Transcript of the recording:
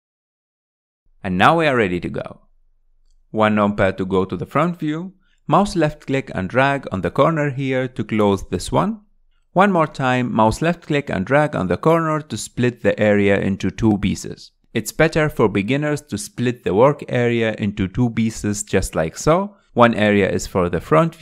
And now we are ready to go. One numpad to go to the front view, mouse left click and drag on the corner here to close this one. One more time, mouse left click and drag on the corner to split the area into 2 pieces. It's better for beginners to split the work area into 2 pieces just like so. One area is for the front